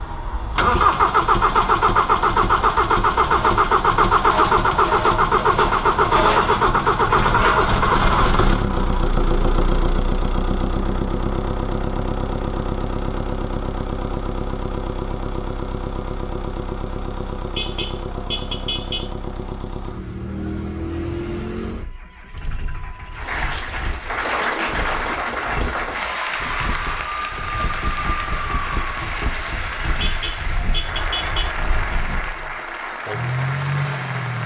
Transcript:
(no speech)